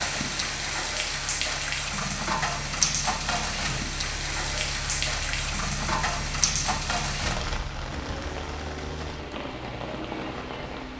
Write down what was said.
(no speech)